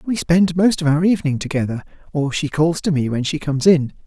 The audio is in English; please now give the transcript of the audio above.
We spend most of our evening together, or she calls to me when she comes in.